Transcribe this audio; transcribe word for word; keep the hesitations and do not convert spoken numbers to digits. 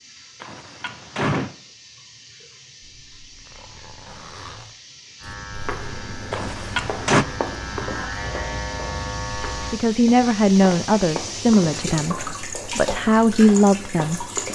Because he never had known others similar to them, but how he loved them.